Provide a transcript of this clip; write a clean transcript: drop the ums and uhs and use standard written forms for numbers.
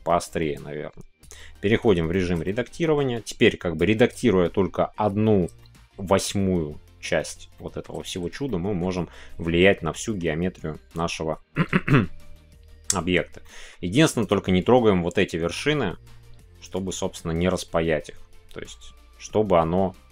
поострее, наверное. Переходим в режим редактирования. Теперь, как бы редактируя только 1/8 часть вот этого всего чуда, мы можем влиять на всю геометрию нашего объекта. Единственное, только не трогаем вот эти вершины, чтобы, собственно, не распаять их. То есть, чтобы оно